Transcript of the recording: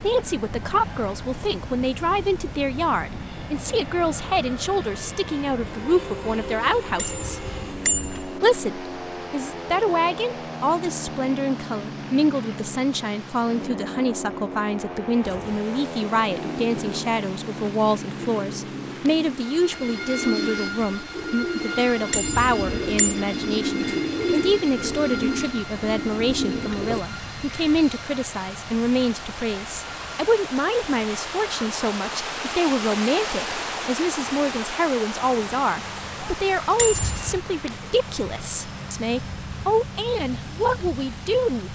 Fancy what the cop girls will think when they drive into their yard and see a girl's head and shoulders sticking out of the roof of one of their outhouses. Listen, is that a wagon? All this splendor and color, mingled with the sunshine falling through the honeysuckle vines at the window in a leafy riot of dancing shadows over walls and floors, made of the usually dismal little room the veritable bower of Anne's imagination, and even extorted a tribute of admiration from Marilla, who came in to criticize and remained to praise. I wouldn't mind my misfortunes so much if they were romantic, as Mrs. Morgan's heroines always are, but they are always just simply ridiculous. May. Oh, Anne, what will we do?